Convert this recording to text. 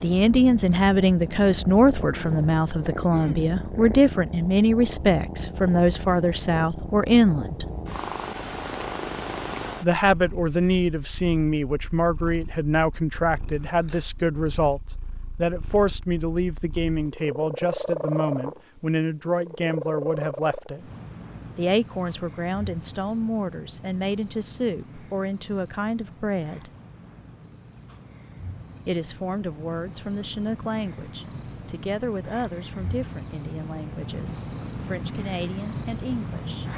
The Indians inhabiting the coast northward from the mouth of the Columbia were different in many respects from those farther south or inland. The habit or the need of seeing me which Marguerite had now contracted had this good result, that it forced me to leave the gaming table just at the moment when an adroit gambler would have left it. The acorns were ground in stone mortars and made into soup or into a kind of bread. It is formed of words from the Chinook language, together with others from different Indian languages, French Canadian, and English.